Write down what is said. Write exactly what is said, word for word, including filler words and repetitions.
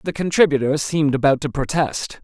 The contributors seemed about to protest.